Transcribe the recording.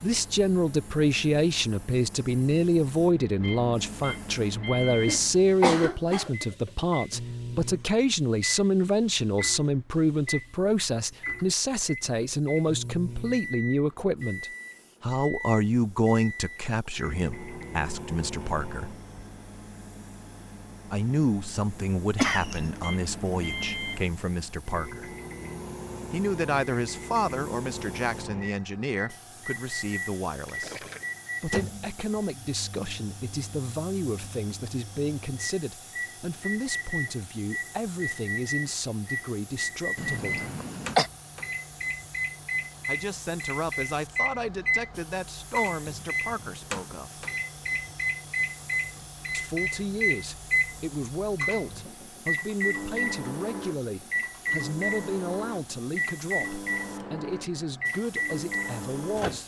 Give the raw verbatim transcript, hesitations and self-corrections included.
This general depreciation appears to be nearly avoided in large factories where there is serial replacement of the parts, but occasionally some invention or some improvement of process necessitates an almost completely new equipment. "How are you going to capture him?" asked Mister Parker. "I knew something would happen on this voyage," came from Mister Parker. He knew that either his father or Mister Jackson, the engineer, could receive the wireless. But in economic discussion, it is the value of things that is being considered, and from this point of view, everything is in some degree destructible. "I just sent her up as I thought I detected that storm Mister Parker spoke of." Forty years. It was well built, has been repainted regularly, has never been allowed to leak a drop, and it is as good as it ever was.